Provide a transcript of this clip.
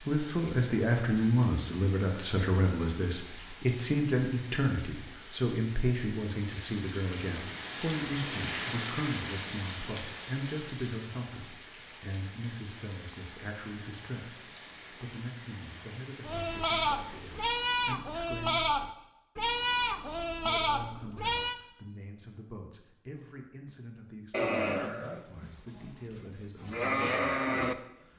Blissful as the afternoon was delivered up to such a revel as this, it seemed an eternity, so impatient was he to see the girl again. For an instant the Colonel looked nonplussed, and just a bit helpless, and Mrs. Sellers looked actually distressed. But the next moment the head of the house was himself and exclaimed, all comes out, the names of the boats, every incident of the experience, and likewise the details of his own.